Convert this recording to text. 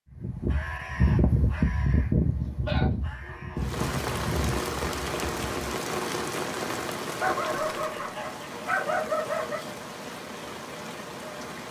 (no speech)